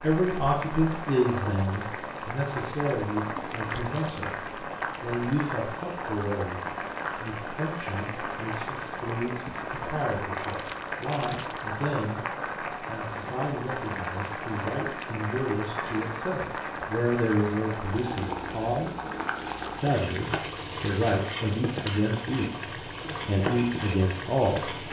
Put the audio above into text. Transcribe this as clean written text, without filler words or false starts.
Every occupant is, then, necessarily a possessor, when use of corporeal a function which excludes proprietorship. Last, then, has society recognized a right inverse to itself, where there is no producing cause, that is, the rights of each against each, and each against all.